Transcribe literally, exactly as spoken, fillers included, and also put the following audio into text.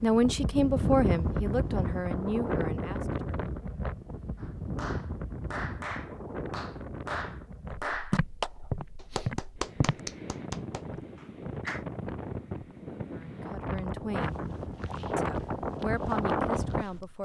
Now when she came before him, he looked on her and knew her and asked her, and cut her in twain. So, whereupon he kissed ground before